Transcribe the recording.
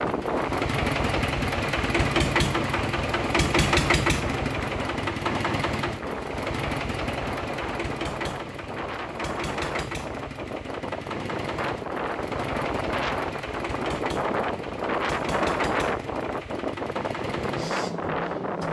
(no speech)